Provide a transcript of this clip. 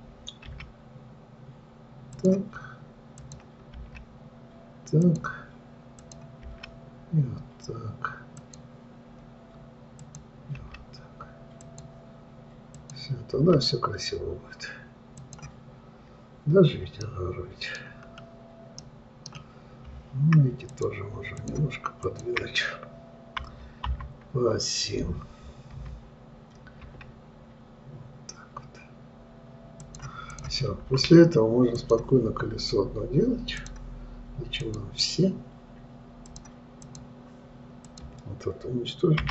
Так. Так. И вот так. И вот так. Все, тогда все красиво будет. Даже ведь оторвать. Ну, эти тоже можно немножко подвинуть по осям. Вот так вот. Все. После этого можно спокойно колесо одно делать. Зачем нам все? Вот это уничтожим.